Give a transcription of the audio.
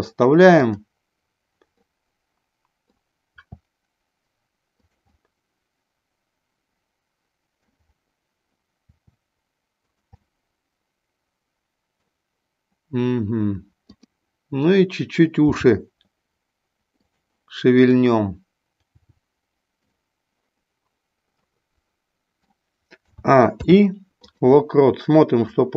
Вставляем. Угу. Ну и чуть-чуть уши шевельнем. И локрот. Смотрим, что